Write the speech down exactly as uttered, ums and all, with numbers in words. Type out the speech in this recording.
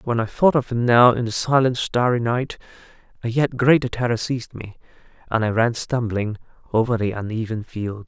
When I thought of him now in the silent starry night, a yet greater terror seized me, and I ran stumbling over the uneven field.